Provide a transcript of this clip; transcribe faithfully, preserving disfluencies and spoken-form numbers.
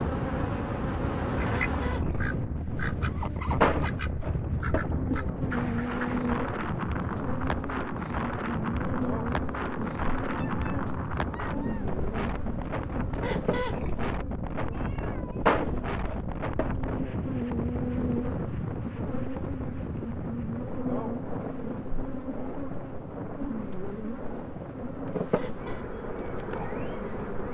(no speech)